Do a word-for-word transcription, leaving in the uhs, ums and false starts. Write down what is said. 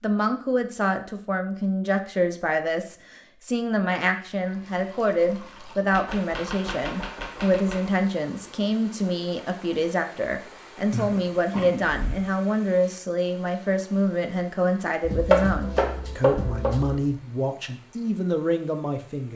The monk who had sought to form conjectures by this, seeing that my action had accorded, without premeditation, with his intentions, came to me a few days after, and told me what he had done, and how wondrously my first movement had coincided with his own. Coat, my money, watch, and even the ring on my finger